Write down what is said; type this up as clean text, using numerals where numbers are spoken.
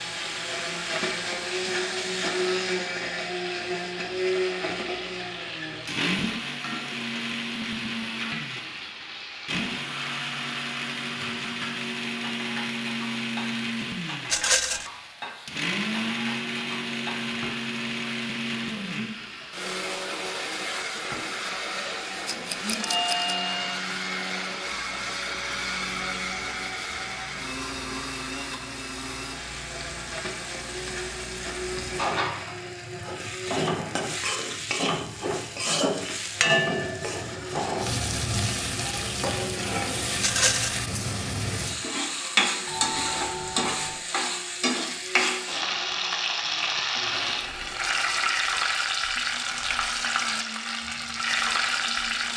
(no speech)